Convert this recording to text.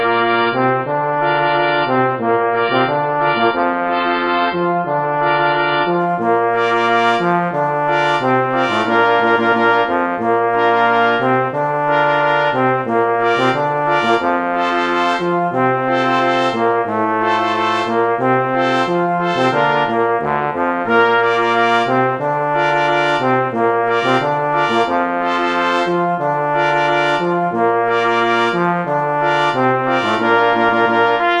(no speech)